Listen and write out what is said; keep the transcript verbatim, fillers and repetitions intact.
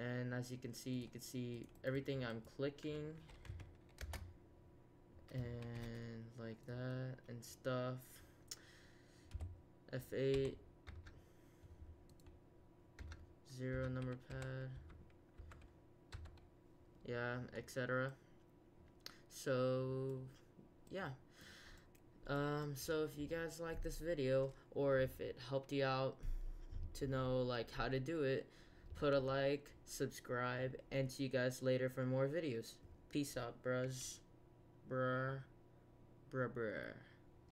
And as you can see, you can see everything I'm clicking and like that and stuff. F eight, zero number pad, yeah, et cetera. So yeah. Um, so if you guys like this video, or if it helped you out to know like how to do it, put a like, subscribe, and see you guys later for more videos. Peace out, bruhs. Bruh. Bruh bruh.